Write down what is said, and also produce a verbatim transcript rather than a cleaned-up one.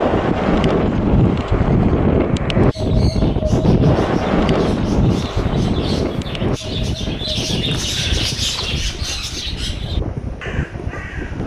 (no speech)